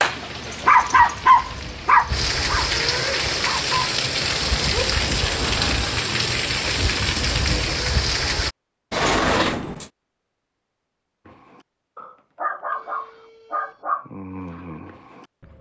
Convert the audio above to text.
(no speech)